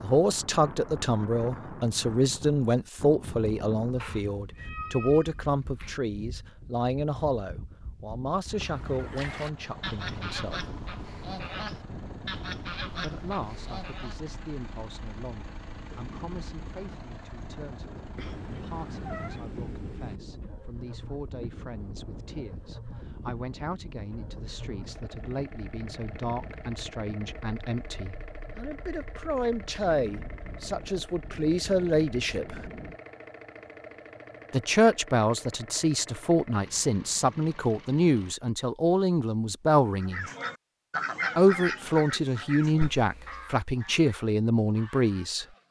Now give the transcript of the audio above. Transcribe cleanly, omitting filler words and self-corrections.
The horse tugged at the tumbril, and Sir Risdon went thoughtfully along the field toward a clump of trees lying in a hollow, while Master Shackle went on chuckling to himself. But at last I could resist the impulse no longer, and promising faithfully to return to them, parting, as I will confess, from these 4-day friends with tears, I went out again into the streets that had lately been so dark and strange and empty. And a bit of prime tea, such as would please her ladyship. The church bells that had ceased a fortnight since suddenly caught the news, until all England was bell-ringing. Over it flaunted a Union Jack, flapping cheerfully in the morning breeze.